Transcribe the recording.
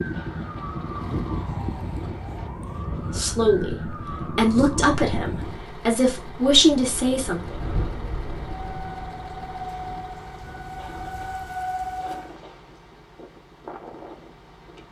slowly, and looked up at him as if wishing to say something.